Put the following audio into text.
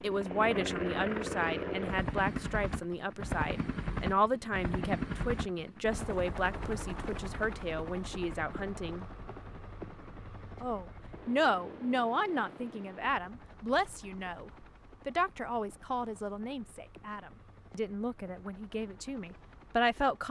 It was whitish on the underside and had black stripes on the upper side, and all the time he kept twitching it just the way Black Pussy twitches her tail when she is out hunting. Oh, no, I'm not thinking of Adam. Bless you, no. The doctor always called his little namesake Adam. I didn't look at it when he gave it to me, but I felt